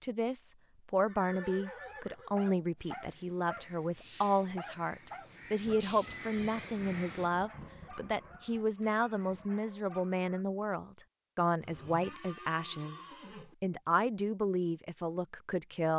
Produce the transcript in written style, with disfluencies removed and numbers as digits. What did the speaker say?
To this, poor Barnaby could only repeat that he loved her with all his heart, that he had hoped for nothing in his love, but that he was now the most miserable man in the world, gone as white as ashes. And I do believe if a look could kill,